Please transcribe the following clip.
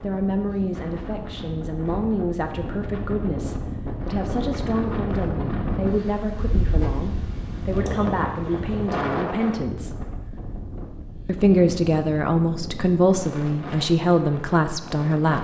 There are memories and affections and longings after perfect goodness that have such a strong hold on me, they would never quit me for long. They would come back and be pain to me, repentance. Her fingers together almost convulsively as she held them clasped on her lap.